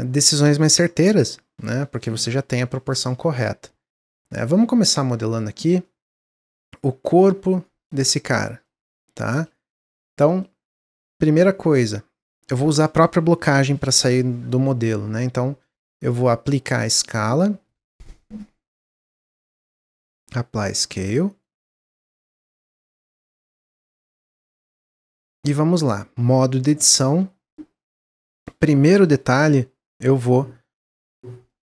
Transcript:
decisões mais certeiras, né? Porque você já tem a proporção correta. Vamos começar modelando aqui o corpo desse cara, tá? Então, primeira coisa, eu vou usar a própria blocagem para sair do modelo, né? Então, eu vou aplicar a escala, apply scale, e vamos lá, modo de edição. Primeiro detalhe, eu vou